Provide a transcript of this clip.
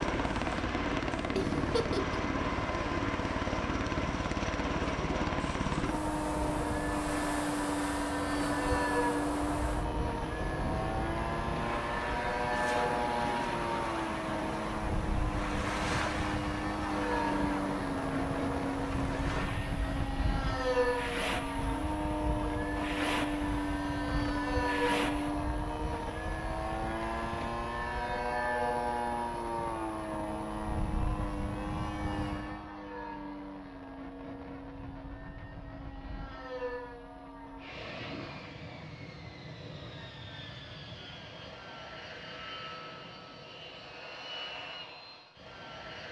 (no speech)